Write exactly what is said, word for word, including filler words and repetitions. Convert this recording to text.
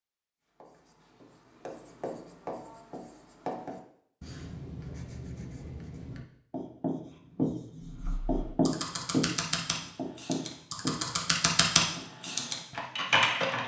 (no speech)